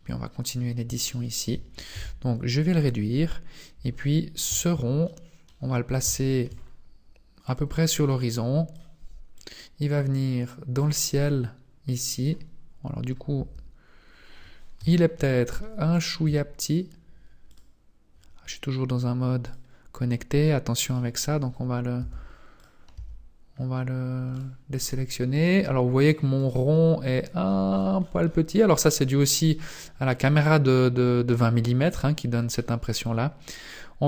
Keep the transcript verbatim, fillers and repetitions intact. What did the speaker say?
Puis on va continuer l'édition ici. Donc je vais le réduire. Et puis ce rond, on va le placer à peu près sur l'horizon. Il va venir dans le ciel ici. Alors du coup, il est peut-être un chouïa petit. Je suis toujours dans un mode connecté. Attention avec ça. Donc on va le, on va le désélectionner. Alors vous voyez que mon rond est un poil petit. Alors ça c'est dû aussi à la caméra de, de, de vingt millimètres hein, qui donne cette impression là.